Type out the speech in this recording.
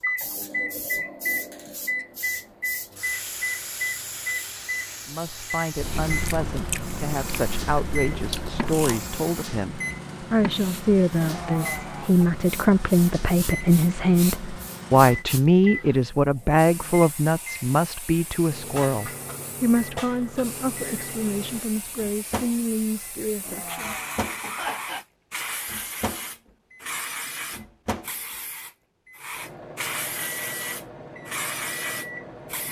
Must find it unpleasant to have such outrageous stories told of him. I shall see about this, he muttered, crumpling the paper in his hand. Why, to me it is what a bag full of nuts must be to a squirrel. You must find some other explanation for Miss Gray's seemingly mysterious action.